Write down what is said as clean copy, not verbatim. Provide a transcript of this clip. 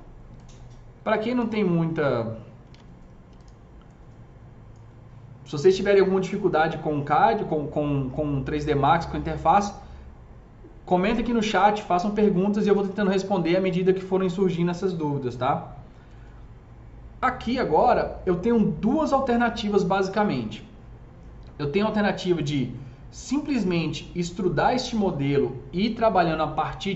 Para quem não tem muita... Se vocês tiverem alguma dificuldade com o CAD, com 3D Max, com interface, comenta aqui no chat, façam perguntas e eu vou tentando responder à medida que forem surgindo essas dúvidas, tá? Aqui agora eu tenho duas alternativas basicamente. Eu tenho a alternativa de simplesmente extrudar este modelo e ir trabalhando a partir